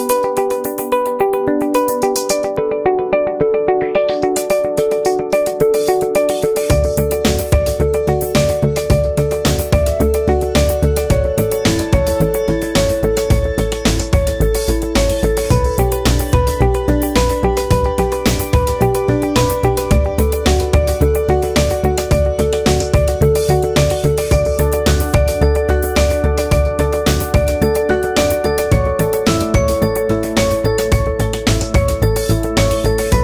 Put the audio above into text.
(no speech)